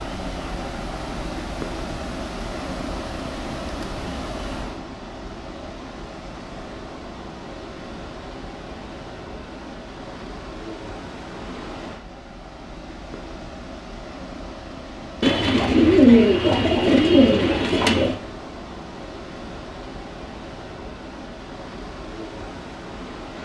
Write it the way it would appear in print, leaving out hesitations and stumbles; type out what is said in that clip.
(no speech)